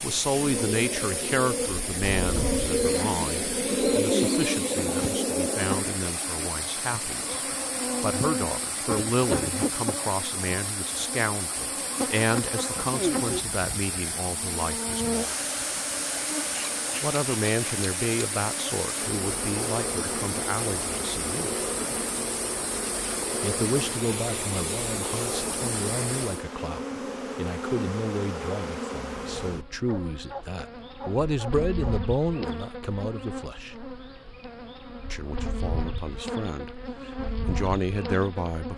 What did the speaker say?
was solely the nature and character of the man who was at their mind, and the sufficiency that was to be found in them for a wife's happiness. But her daughter, her Lily, had come across a man who was a scoundrel, and as the consequence of that meeting, all her life was lost. What other man can there be of that sort who would be likely to come to Allerton to see you? Yet the wish to go back to my wild haunts clung around me like a cloud, and I could in no way drive it from me, so true is it that what is bred in the bone will not come out of the flesh. Which had fallen upon his friend, and Johnny had thereby